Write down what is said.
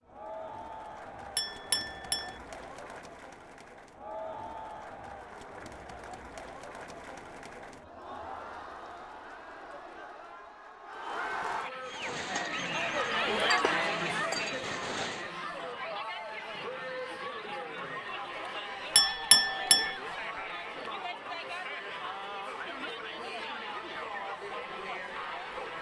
(no speech)